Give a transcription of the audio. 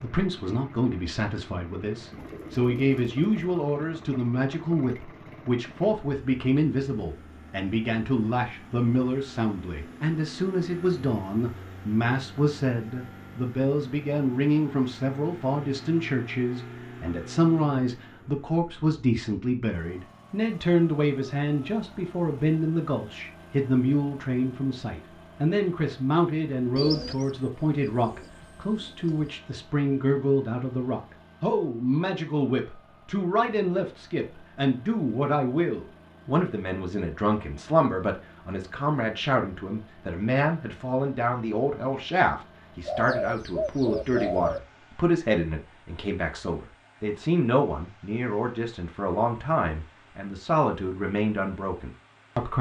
The prince was not going to be satisfied with this, so he gave his usual orders to the magical whip, which forthwith became invisible and began to lash the miller soundly. And as soon as it was dawn, Mass was said, the bells began ringing from several far distant churches, and at sunrise the corpse was decently buried. Ned turned to wave his hand just before a bend in the gulch hid the mule train from sight, and then Chris mounted and rode towards the pointed rock, close to which the spring gurgled out of the rock. Ho, magical whip, to right and left skip, and do what I will. One of the men was in a drunken slumber, but on his comrade shouting to him that a man had fallen down the old hell shaft, he started out to a pool of dirty water, put his head in it, and came back sober. They had seen no one, near or distant, for a long time, and the solitude remained unbroken.